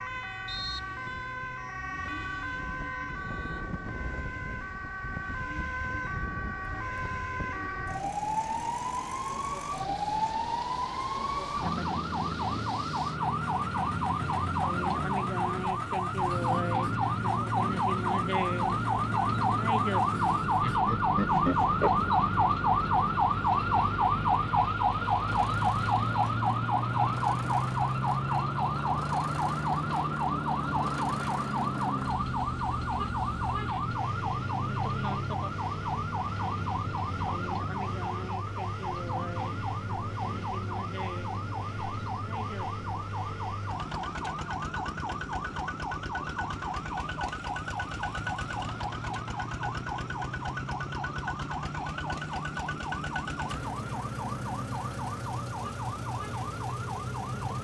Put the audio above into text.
(no speech)